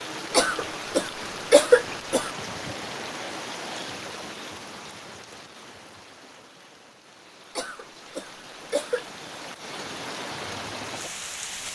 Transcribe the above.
(no speech)